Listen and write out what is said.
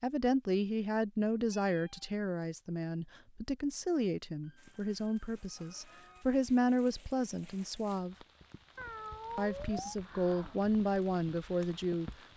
Evidently he had no desire to terrorize the man, but to conciliate him for his own purposes, for his manner was pleasant and suave. 5 pieces of gold one by one before the Jew,